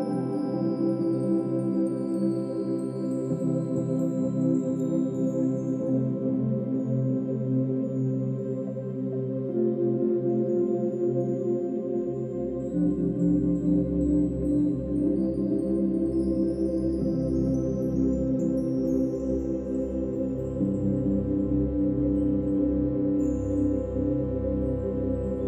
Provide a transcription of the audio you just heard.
(no speech)